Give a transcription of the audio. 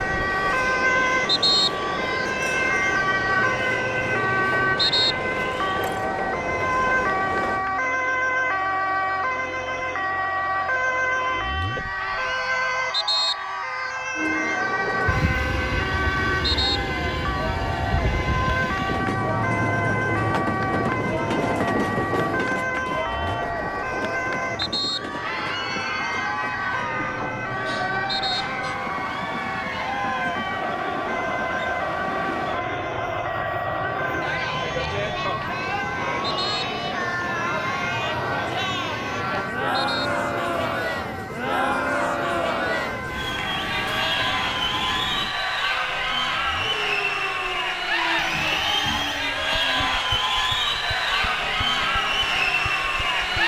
(no speech)